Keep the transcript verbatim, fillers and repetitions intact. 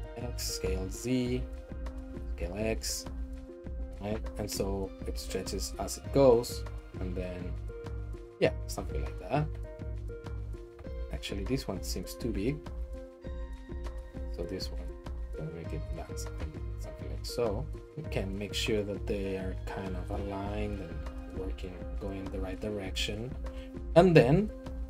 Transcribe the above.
X, scale Z, scale X, right? And so it stretches as it goes, and then yeah, something like that. Actually, this one seems too big, so this one will make it that something, something like so. We can make sure that they are kind of aligned and working, going in the right direction. And then